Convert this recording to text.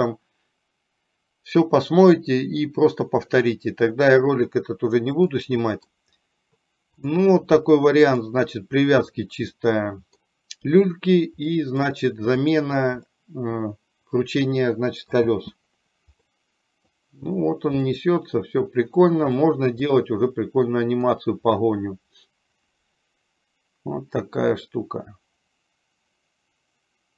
все посмотрите и просто повторите. Тогда я ролик этот уже не буду снимать. Ну, вот такой вариант, значит, привязки чисто люльки и, значит, замена кручения, значит, колес. Ну, вот он несется, все прикольно. Можно делать уже прикольную анимацию, погоню. Вот такая штука.